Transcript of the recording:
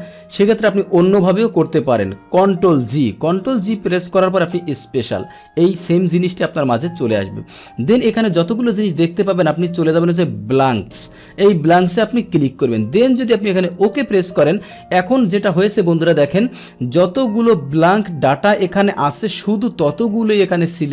সেক্ষেত্রে আপনি অন্যভাবেও করতে পারেন। কন্ট্রোল জি প্রেস করার পর আপনি স্পেশাল, এই সেম জিনিসটি আপনার মাঝে চলে আসবে। দেন এখানে যতগুলো জিনিস দেখতে পাবেন আপনি চলে যাবেন হচ্ছে ব্ল্যাঙ্কস, এই ব্ল্যাঙ্কসে আপনি ক্লিক করবেন। দেন যদি আপনি এখানে ওকে প্রেস করেন, এখন যেটা হয়েছে বন্ধুরা দেখেন, যতগুলো ব্ল্যাঙ্ক ডাটা এখানে আছে শুধু ততগুলোই এখানে